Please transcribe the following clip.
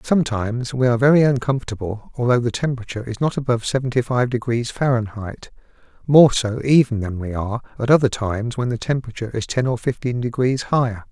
Sometimes we are very uncomfortable although the temperature is not above 75 degrees Fahrenheit, more so even than we are at other times when the temperature is 10 or 15 degrees higher.